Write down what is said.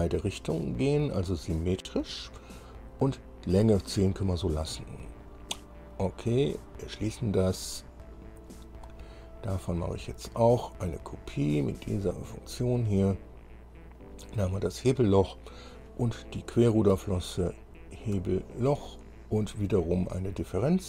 beide Richtungen gehen, also symmetrisch, und Länge 10 können wir so lassen. Okay, wir schließen das. Davon mache ich jetzt auch eine Kopie mit dieser Funktion hier. Dann haben wir das Hebelloch und die Querruderflosse Hebelloch und wiederum eine Differenz.